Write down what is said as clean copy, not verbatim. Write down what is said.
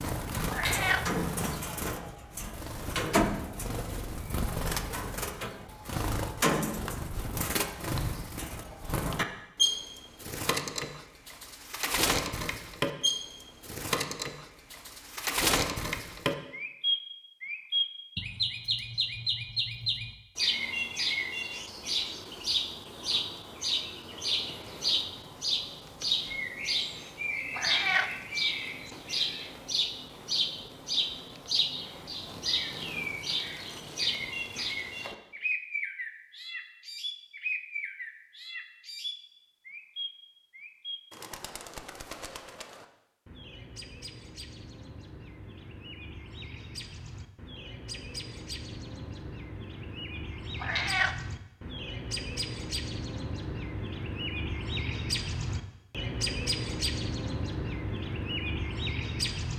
(no speech)